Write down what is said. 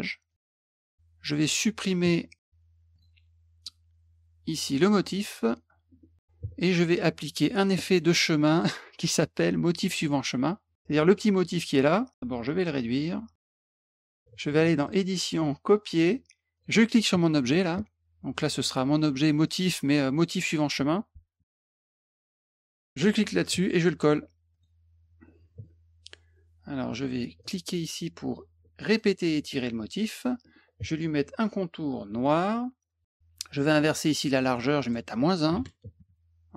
Je vais supprimer ici le motif et je vais appliquer un effet de chemin qui s'appelle motif suivant chemin. C'est-à-dire le petit motif qui est là. D'abord, je vais le réduire. Je vais aller dans édition, copier. Je clique sur mon objet là. Donc là, ce sera mon objet motif, mais motif suivant chemin. Je clique là-dessus et je le colle. Alors, je vais cliquer ici pour répéter et étirer le motif. Je vais lui mettre un contour noir. Je vais inverser ici la largeur, je vais mettre à -1.